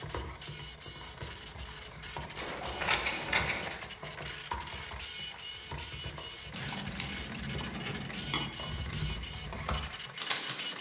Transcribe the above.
(no speech)